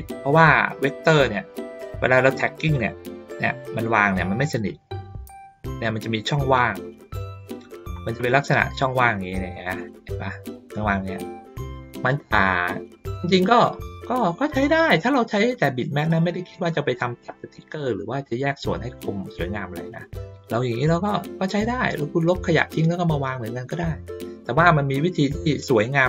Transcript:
เพราะว่าเวกเตอร์เนี่ยเวลาเราแท็กกิ้งเนี่ยมันวางเนี่ยมันไม่สนิทเนี่ยมันจะมีช่องว่างมันจะเป็นลักษณะช่องว่างอย่างนี้เนี่ยเห็นปะช่องว่างเนี่ยมันจริงๆก็ใช้ได้ถ้าเราใช้แต่บิตแม็กนะไม่ได้คิดว่าจะไปทำตัดสติ๊กเกอร์หรือว่าจะแยกส่วนให้คมสวยงามอะไรนะเราอย่างนี้เราก็ใช้ได้แล้วคุณลบขยะทิ้งแล้วก็มาวางเหมือนกันก็ได้แต่ว่ามันมีวิธีที่สวยงาม